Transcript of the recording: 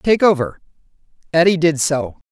Take over." Eddie did so.